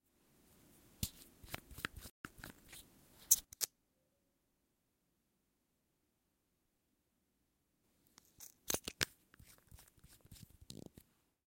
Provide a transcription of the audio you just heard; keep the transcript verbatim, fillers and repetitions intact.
(no speech)